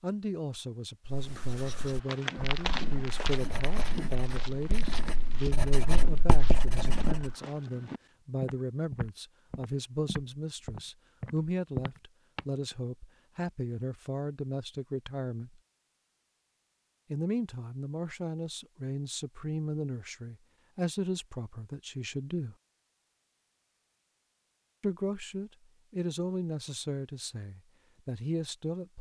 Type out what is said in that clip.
Undy also was a pleasant fellow for a wedding party. He was full of talk, fond of ladies, being no whit abashed in his attendance on them by the remembrance of his bosom's mistress, whom he had left, let us hope, happy in her far domestic retirement. In the meantime, the Marchioness reigned supreme in the nursery, as it is proper that she should do. Mr. Groschut, it is only necessary to say that he is still at